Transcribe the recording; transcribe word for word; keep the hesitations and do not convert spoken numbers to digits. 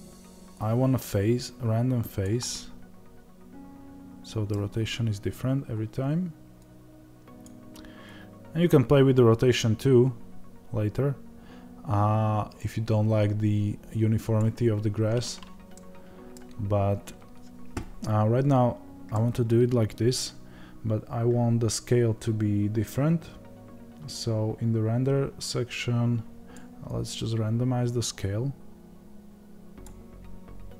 I want a phase, a random phase, so the rotation is different every time. And you can play with the rotation too later, uh, if you don't like the uniformity of the grass. But uh, right now I want to do it like this, but I want the scale to be different. So in the render section, let's just randomize the scale.